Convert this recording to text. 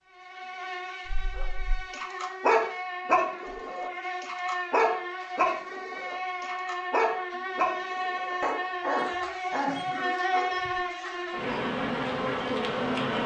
(no speech)